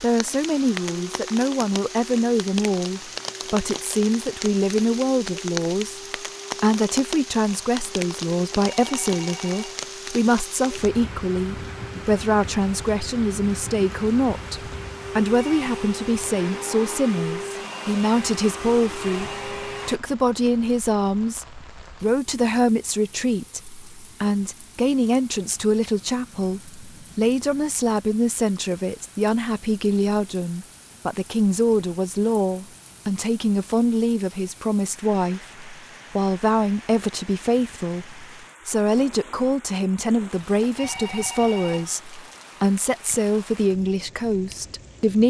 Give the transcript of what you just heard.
There are so many rules that no one will ever know them all, but it seems that we live in a world of laws, and that if we transgress those laws by ever so little, we must suffer equally, whether our transgression is a mistake or not, and whether we happen to be saints or sinners. He mounted his palfrey, took the body in his arms, rode to the hermit's retreat, and, gaining entrance to a little chapel, laid on a slab in the centre of it the unhappy Guilliadun. But the king's order was law, and taking a fond leave of his promised wife, while vowing ever to be faithful, Sir Eliduc called to him 10 of the bravest of his followers, and set sail for the English coast.